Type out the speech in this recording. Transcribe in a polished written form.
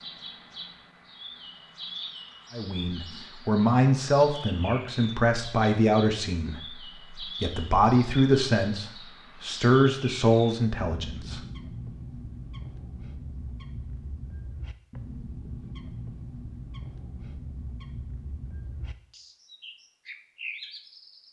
I ween, were mind self and marks impressed by the outer scene, yet the body through the sense stirs the soul's intelligence.